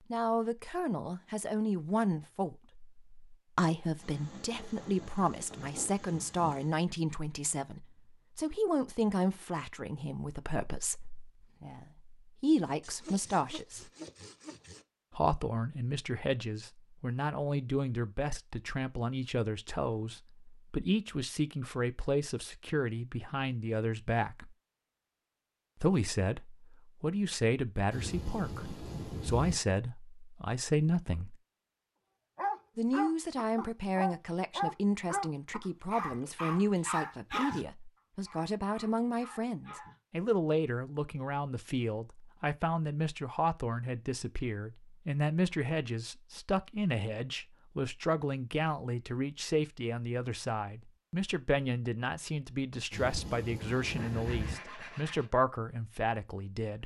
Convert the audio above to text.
Now, the Colonel has only one fault. I have been definitely promised my second star in 1927, so he won't think I'm flattering him with a purpose. He likes moustaches. Hawthorne and Mr. Hedges were not only doing their best to trample on each other's toes, but each was seeking for a place of security behind the other's back. So he said, "What do you say to Battersea Park?" So I said, "I say nothing." The news that I am preparing a collection of interesting and tricky problems for a new encyclopedia was got about among my friends. A little later, looking around the field, I found that Mr. Hawthorne had disappeared, and that Mr. Hedges, stuck in a hedge, was struggling gallantly to reach safety on the other side. Mr. Benyon did not seem to be distressed by the exertion in the least. Mr. Barker emphatically did.